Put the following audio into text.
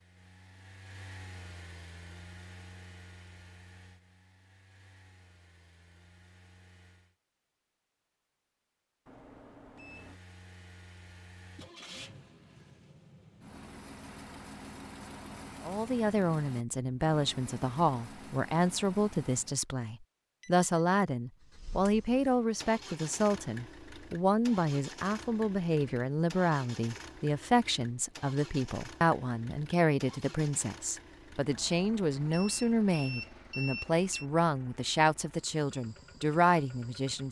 All the other ornaments and embellishments of the hall were answerable to this display. Thus Aladdin, while he paid all respect to the Sultan, won by his affable behavior and liberality the affections of the people. That one and carried it to the princess. But the change was no sooner made than the place rung with the shouts of the children, deriding the magician's